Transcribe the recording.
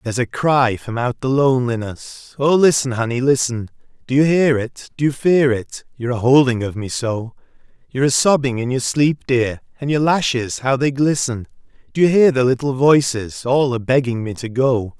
There's a cry from out the loneliness. Oh, listen, honey, listen. Do you hear it? Do you fear it? You're a holding of me so. You're a sobbing in your sleep, dear, and your lashes, how they glisten. Do you hear the little voices, all a begging me to go?